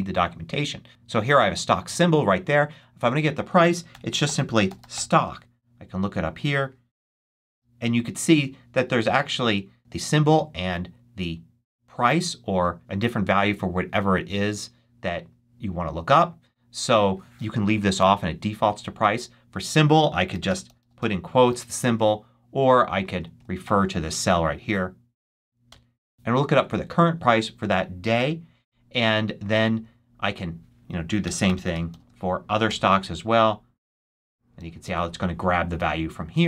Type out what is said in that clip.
the documentation. So here I have a stock symbol right there. If I'm going to get the price, it's just simply stock. I can look it up here and you can see that there's actually the symbol and the price or a different value for whatever it is that you want to look up. So you can leave this off and it defaults to price. For symbol I could just put in quotes the symbol, or I could refer to this cell right here. And we'll look it up for the current price for that day, and then I can do the same thing for other stocks as well. And you can see how it's going to grab the value from here.